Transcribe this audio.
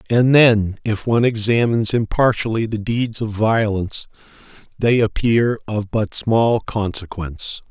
And then, if one examines impartially the deeds of violence, they appear of but small consequence.